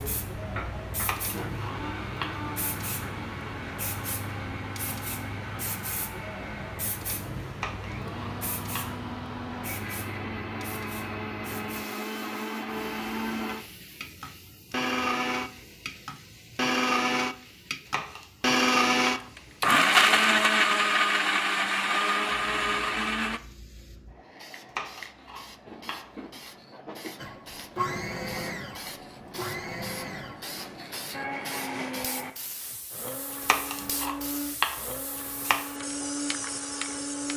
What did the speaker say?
(no speech)